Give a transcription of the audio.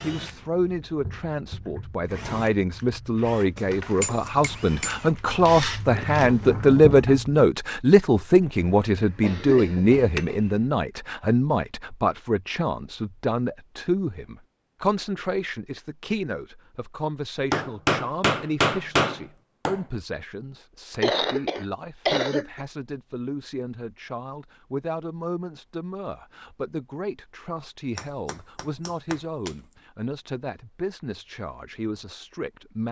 He was thrown into a transport by the tidings Mr. Lorry gave her of her husband, and clasped the hand that delivered his note, little thinking what it had been doing near him in the night, and might, but for a chance, have done to him. Concentration is the keynote of conversational charm and efficiency. Own possessions, safety, life, he would have hazarded for Lucy and her child without a moment's demur. But the great trust he held was not his own, and as to that business charge he was a strict man.